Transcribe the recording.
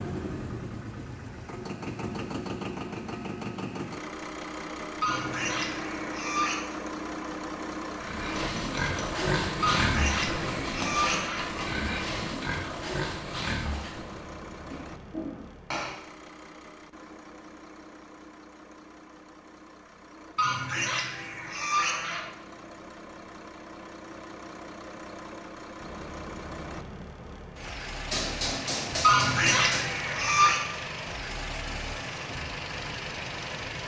(no speech)